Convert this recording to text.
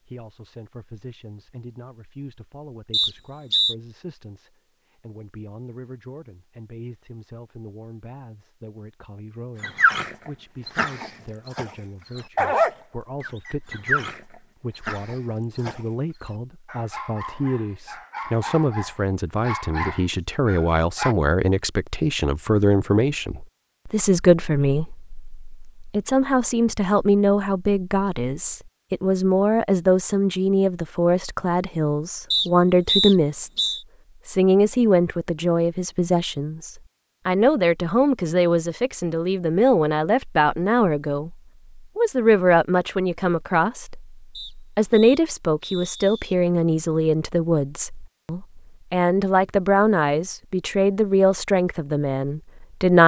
He also sent for physicians and did not refuse to follow what they prescribed for his assistance, and went beyond the river Jordan and bathed himself in the warm baths that were at Kaliroe, which, besides their other general virtues, were also fit to drink, which water runs into the lake called Asphaltiris. Now some of his friends advised him that he should tarry a while somewhere in expectation of further information. This is good for me. It somehow seems to help me know how big God is. It was more as though some genie of the forest-clad hills wandered through the mists, singing as he went with the joy of his possessions. I know they're to home 'cause they was a-fixin' to leave the mill when I left 'bout an hour ago. Was the river up much when you come across? As the native spoke, he was still peering uneasily into the woods, and, like the brown eyes, betrayed the real strength of the man, did not